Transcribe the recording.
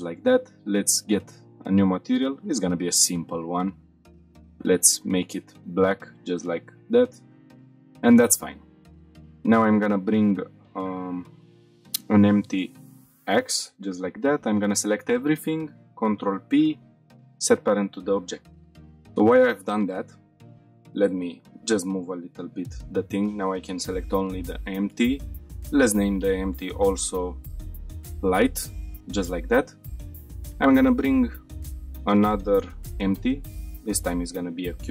like that. Let's get a new material. It's gonna be a simple one. Let's make it black, just like that, and that's fine. Now I'm gonna bring an empty X, just like that. I'm gonna select everything, Ctrl P, set parent to the object. So why I've done that, let me just move a little bit the thing. Now I can select only the empty. Let's name the empty also light, just like that. I'm gonna bring another empty. This time it's gonna be a cube.